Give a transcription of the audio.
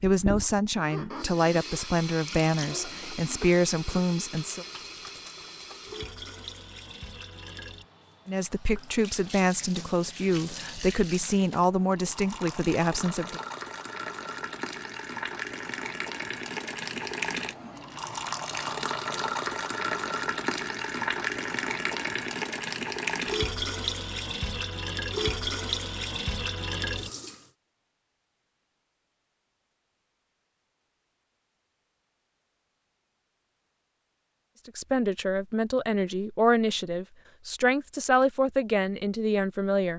There was no sunshine to light up the splendor of banners and spears and plumes and silk. And as the picked troops advanced into close view, they could be seen all the more distinctly for the absence of expenditure of mental energy or initiative, strength to sally forth again into the unfamiliar.